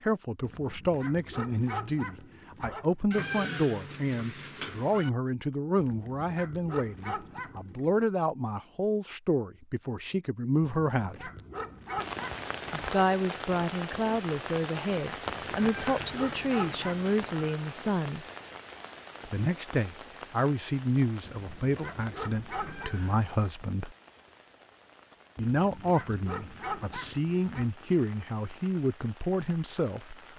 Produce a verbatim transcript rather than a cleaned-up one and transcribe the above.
careful to forestall Nixon in his duty, I opened the front door and, drawing her into the room where I had been waiting, I blurted out my whole story before she could remove her hat. The sky was bright and cloudless overhead, and the tops of the trees shone rosily in the sun. The next day, I received news of a fatal accident to my husband. He now offered me of seeing and hearing how he would comport himself